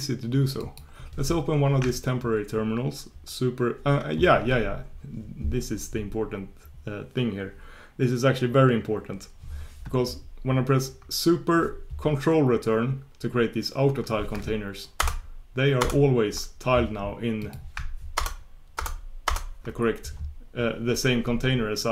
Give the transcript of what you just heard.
easy to do so. Let's open one of these temporary terminals. This is the important thing here. This is actually very important, because when I press super control return to create these auto tile containers, they are always tiled now in the correct, the same container as